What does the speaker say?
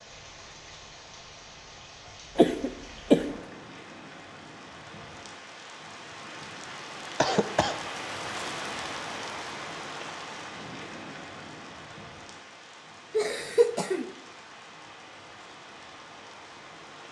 (no speech)